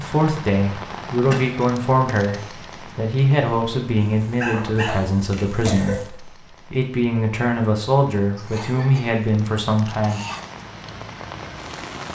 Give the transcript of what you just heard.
Fourth day, Ludovico informed her that he had hopes of being admitted to the presence of the prisoner, it being the turn of a soldier with whom he had been for some time.